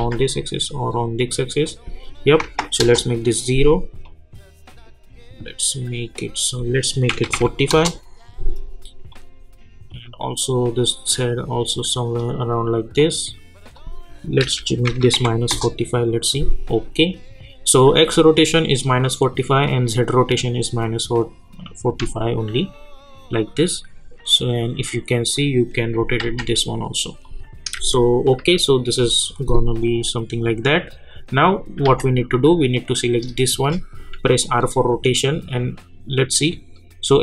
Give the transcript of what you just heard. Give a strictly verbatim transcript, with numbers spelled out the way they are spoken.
on this axis or on this axis. Yep. So let's make this zero. Let's make it so let's make it forty-five, and also this side also somewhere around like this. Let's make this minus forty-five. Let's see. Okay, so X rotation is minus forty-five and Z rotation is minus forty-five only, like this. So, and if you can see, you can rotate it this one also. So okay, so this is gonna be something like that. Now what we need to do, we need to select this one, press R for rotation, and let's see.